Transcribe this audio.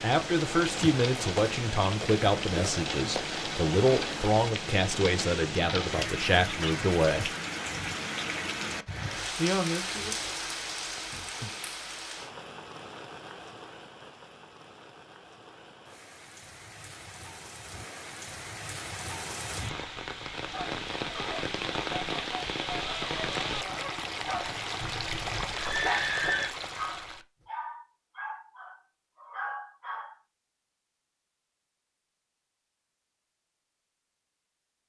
After the first few minutes of watching Tom click out the messages, the little throng of castaways that had gathered about the shack moved away.